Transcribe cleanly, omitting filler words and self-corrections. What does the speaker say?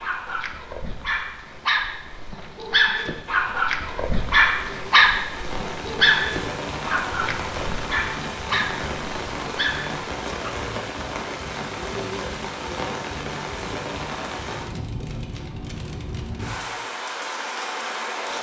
(no speech)